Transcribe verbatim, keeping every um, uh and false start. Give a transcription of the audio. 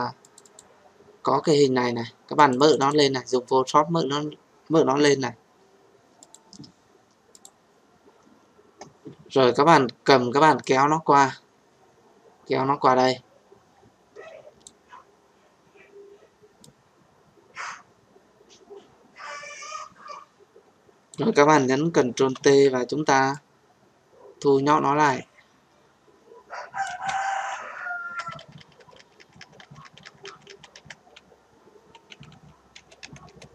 có cái hình này này, các bạn mở nó lên này, dùng Photoshop mở nó mở nó lên này. Rồi các bạn cầm, các bạn kéo nó qua, kéo nó qua đây. Rồi các bạn nhấn Ctrl T và chúng ta thu nhỏ nó lại.